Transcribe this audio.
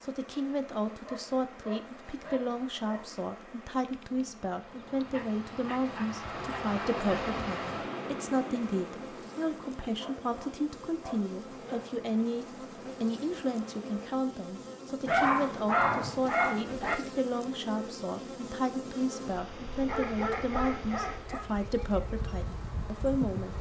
So the king went out to the sword tree and picked a long sharp sword and tied it to his belt and went away to the mountains to fight the purple panther. It's not indeed. Royal compassion prompted him to continue. Have you any influence you can count on? So the king went out to the sword tree and picked a long sharp sword and tied it to his belt and went away to the mountains to fight the purple tiger. For a moment,